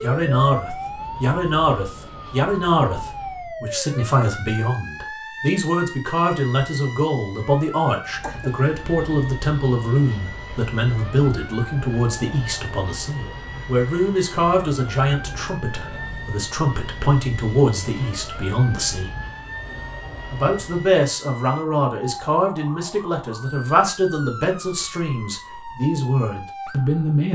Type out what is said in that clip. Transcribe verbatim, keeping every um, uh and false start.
Yarinareth, Yarinareth, Yarinareth, which signifieth beyond. These words be carved in letters of gold upon the arch of the great portal of the temple of Rune, that men have builded looking towards the east upon the sea, where Rune is carved as a giant trumpeter, with his trumpet pointing towards the east beyond the sea. About the base of Ranarada is carved in mystic letters that are vaster than the beds of streams these words. Been the main